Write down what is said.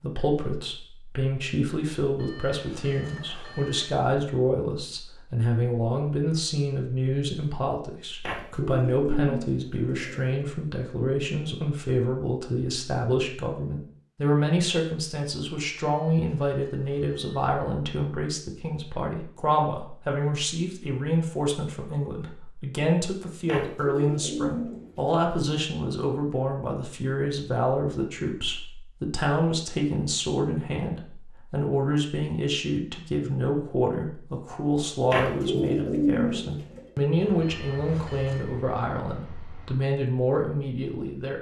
the pulpits being chiefly filled with Presbyterians or disguised Royalists, and having long been the scene of news and politics, could by no penalties be restrained from declarations unfavorable to the established government. There were many circumstances which strongly invited the natives of Ireland to embrace the king's party. Cromwell, having received a reinforcement from England, again took the field early in the spring. All opposition was overborne by the furious valor of the troops. The town was taken sword in hand, and orders being issued to give no quarter, a cruel slaughter was made of the garrison. The dominion which England claimed over Ireland demanded more immediately their